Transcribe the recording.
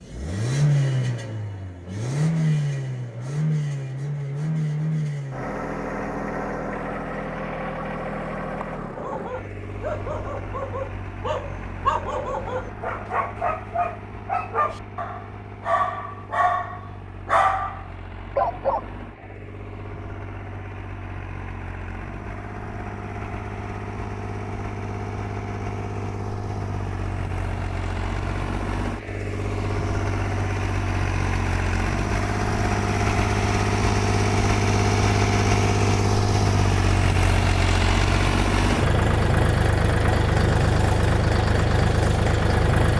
(no speech)